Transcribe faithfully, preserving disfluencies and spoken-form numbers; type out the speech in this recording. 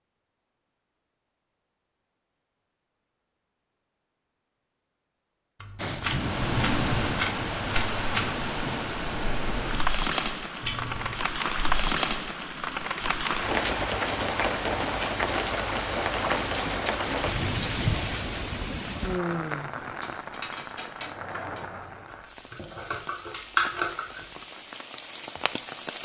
(no speech)